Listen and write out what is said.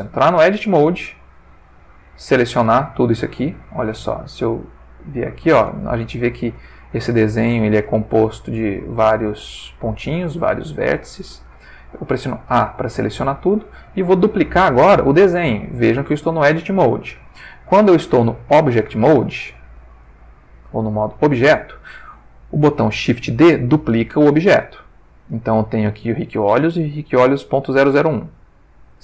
Entrar no Edit Mode, selecionar tudo isso aqui. Olha só, se eu vier aqui, ó, a gente vê que esse desenho ele é composto de vários pontinhos, vários vértices. Eu pressiono A para selecionar tudo e vou duplicar agora o desenho. Vejam que eu estou no Edit Mode. Quando eu estou no Object Mode, ou no modo objeto, o botão Shift D duplica o objeto. Então eu tenho aqui o Rick Olhos e Rick Olhos.001.